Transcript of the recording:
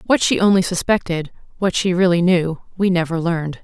What she only suspected, what she really knew, we never learned.